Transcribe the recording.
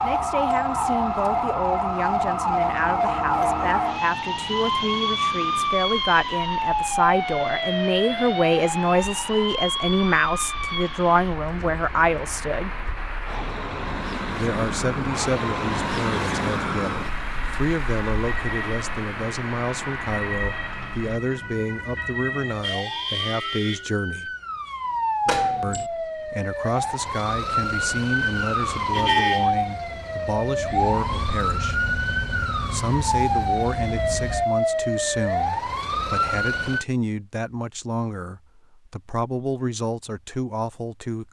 Next day, having seen both the old and young gentlemen out of the house, Beth, after 2 or 3 retreats, fairly got in at the side door and made her way as noiselessly as any mouse to the drawing room where her idol stood. There are 77 of these pyramids altogether. 3 of them are located less than a dozen miles from Cairo, the others being up the River Nile, a half-day's journey. And across the sky can be seen in letters of blood the warning, "Abolish war or perish." Some say the war ended 6 months too soon, but had it continued that much longer, the probable results are too awful to